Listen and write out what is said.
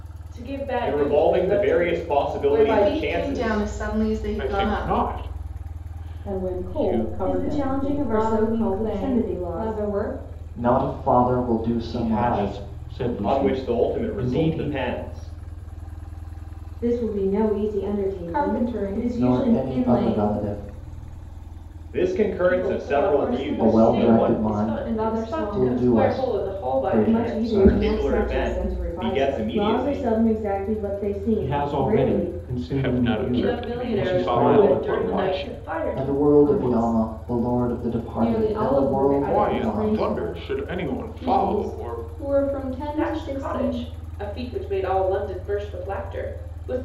To give back. They're revolving the various possibilities and chances. Came down as suddenly as they had gone up. Not. And when cold covered the challenging of our so-called Trinity laws work? Not a father will do so much. On which the ultimate result depends. This will be no easy undertaking. Carpentering is usually any other relative. This concurrence of several views a well-directed mind will do us particular event begets immediately. Laws are seldom exactly what they seem. He has already consumed and the world of Yama, the Lord of the departed, and the world why in thunder should anyone follow or who were from 10 to 16. A feat which made all London burst with laughter.